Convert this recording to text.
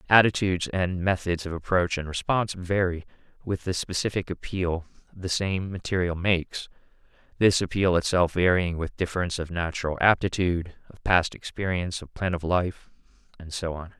Attitudes and methods of approach and response vary with the specific appeal the same material makes, this appeal itself varying with difference of natural aptitude, of past experience, of plan of life, and so on.